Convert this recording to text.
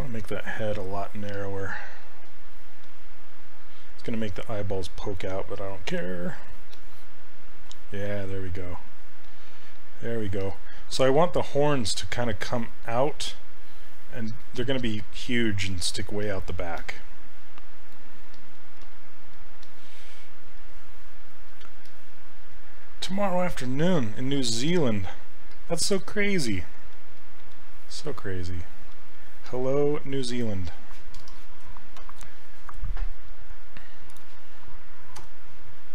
I'll make that head a lot narrower. It's going to make the eyeballs poke out, but I don't care. Yeah, there we go. There we go. So I want the horns to kind of come out, and they're going to be huge and stick way out the back. Tomorrow afternoon in New Zealand. That's so crazy. So crazy. Hello, New Zealand.